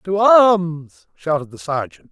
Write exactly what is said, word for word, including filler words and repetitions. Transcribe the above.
"To arms!" shouted the sergeant.